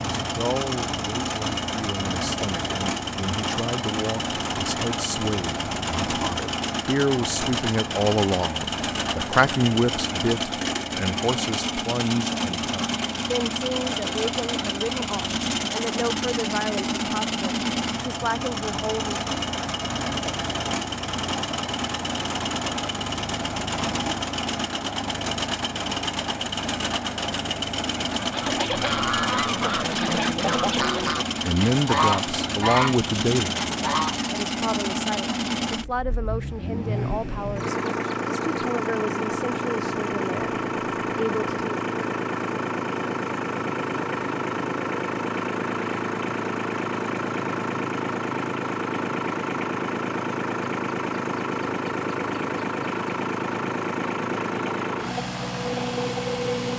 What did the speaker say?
dull, weight-like feeling in his stomach, and when he tried to walk, his head swayed and tottered. Fear was sweeping it all along. The cracking whips bit, and horses plunged and tugged. Then seeing that Latham had ridden off, and that no further violence was possible, he slackened his hold and then the drops, along with the daily. But his father was silent. The flood of emotion hemmed in all power of speech. Mr. Tulliver was an essentially stable man, able to take